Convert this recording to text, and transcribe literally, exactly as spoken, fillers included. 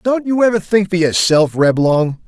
Don't you ever think for yourself, Reblong?